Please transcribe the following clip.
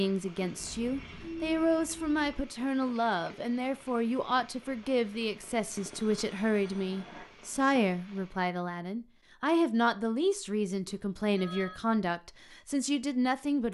against you. They arose from my paternal love, and therefore you ought to forgive the excesses to which it hurried me." "Sire," replied Aladdin, "I have not the least reason to complain of your conduct, since you did nothing but